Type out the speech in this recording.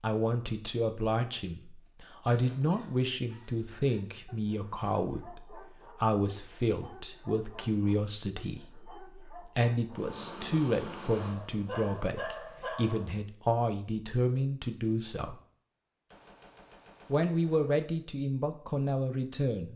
I wanted to oblige him. I did not wish him to think me a coward. I was filled with curiosity, and it was too late for me to draw back, even had I determined to do so. When we were ready to embark on our return,